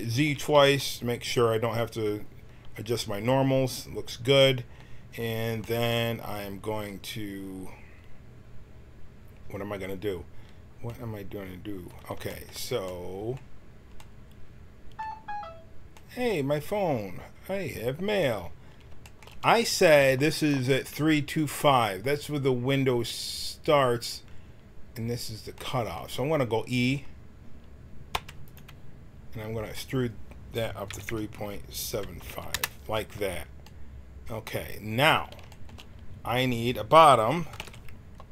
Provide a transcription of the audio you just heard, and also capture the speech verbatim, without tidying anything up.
Z twice, make sure I don't have to adjust my normals. Looks good. And then I am going to, what am I going to do? What am I going to do? Okay, so, hey, my phone. I have mail. I said this is at three two five. That's where the window starts, and this is the cutoff. So I'm going to go E, and I'm going to extrude that up to three point seven five, like that. Okay, now I need a bottom